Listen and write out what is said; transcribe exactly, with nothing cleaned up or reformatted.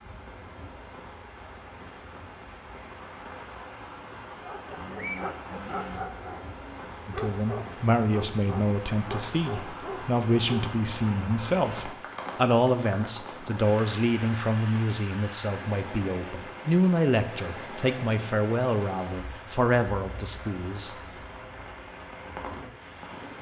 Until then, Marius made no attempt to see, not wishing to be seen himself. At all events, the doors leading from the museum itself might be open. New and I lecture, take my farewell rather, forever of the schools.